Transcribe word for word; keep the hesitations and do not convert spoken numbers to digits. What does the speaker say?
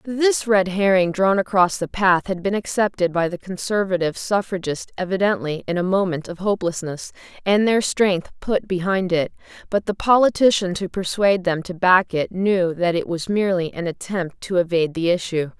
This red herring drawn across the path had been accepted by the conservative suffragists evidently in a moment of hopelessness, and their strength put behind it, but the politicians who persuaded them to back it knew that it was merely an attempt to evade the issue.